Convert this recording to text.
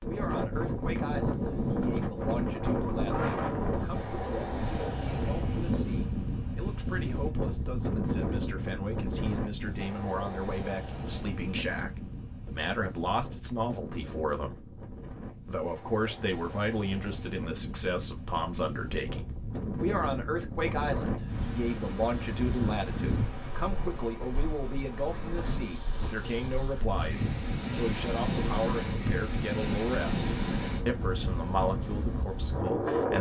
We are on Earthquake Island, being the longitude of latitude. Come to the sea. It looks pretty hopeless, doesn't it, said Mr. Fenwick as he and Mr. Damon were on their way back to the sleeping shack. The matter had lost its novelty for them. Though, of course, they were vitally interested in the success of Tom's undertaking. We are on Earthquake Island, he gave the longitude and latitude. Come quickly, or we will be engulfed in the sea. There came no replies, so he shut off the power and prepared to get a little rest. Differs from the molecule of the corpuscle, and